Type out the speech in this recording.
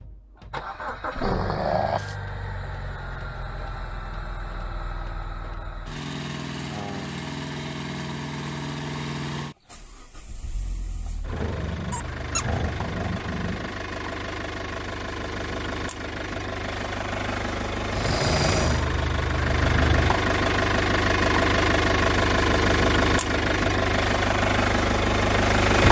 (no speech)